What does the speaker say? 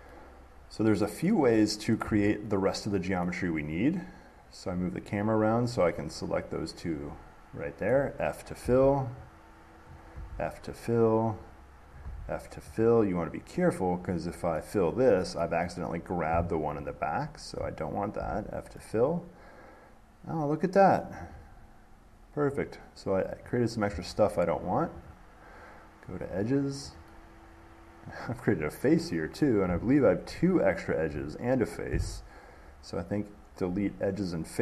So there's a few ways to create the rest of the geometry we need. So I move the camera around so I can select those two right there. F to fill, F to fill, F to fill. You want to be careful because if I fill this, I've accidentally grabbed the one in the back, so I don't want that. F to fill. Oh, look at that. Perfect. So I created some extra stuff I don't want. Go to edges. I've created a face here too, and I believe I have 2 extra edges and a face. So I think delete edges and face.